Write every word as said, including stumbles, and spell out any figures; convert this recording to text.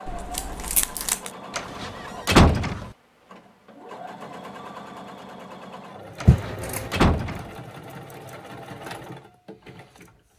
(no speech)